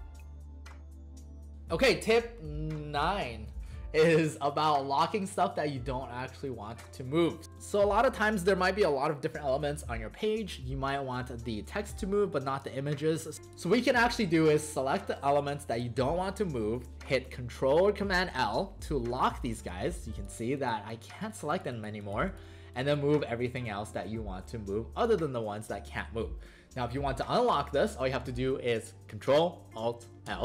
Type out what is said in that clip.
Okay, tip 9 is about locking stuff that you don't actually want to move. So a lot of times there might be a lot of different elements on your page. You might want the text to move, but not the images. So what you can actually do is select the elements that you don't want to move, hit Control or Command L to lock these guys. You can see that I can't select them anymore, and then move everything else that you want to move other than the ones that can't move. Now, if you want to unlock this, all you have to do is Control, Alt, L.